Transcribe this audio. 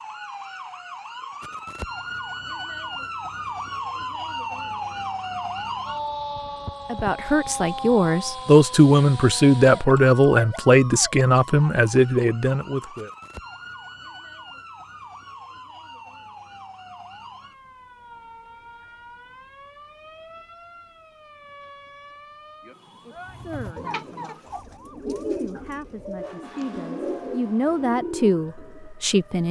About hurts like yours. Those two women pursued that poor devil and flayed the skin off him as if they had done it with whip. Sir, if you knew half as much as he does, you'd know that too, she finished.